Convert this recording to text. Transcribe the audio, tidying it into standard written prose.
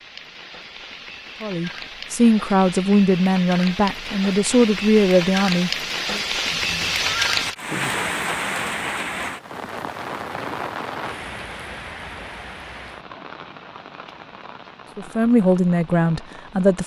Polly, seeing crowds of wounded men running back and the disordered rear of the army, were firmly holding their ground, and that the